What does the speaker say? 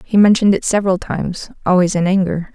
He mentioned it several times, always in anger.